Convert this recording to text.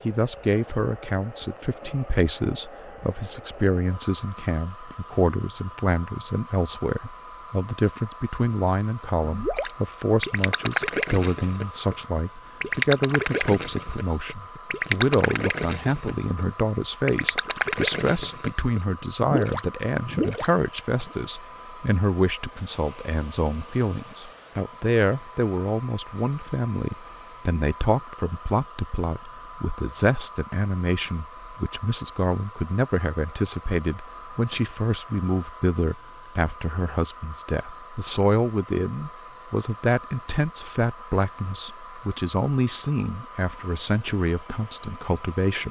He thus gave her accounts at 15 paces of his experiences in camp, in quarters, in Flanders, and elsewhere, of the difference between line and column, of forced marches, billeting, and such like, together with his hopes of promotion. The widow looked unhappily in her daughter's face, distressed between her desire that Anne should encourage Festus and her wish to consult Anne's own feelings. Out there, they were almost one family, and they talked from plot to plot with a zest and animation which Mrs. Garland could never have anticipated when she first removed thither after her husband's death. The soil within was of that intense fat blackness which is only seen after a century of constant cultivation.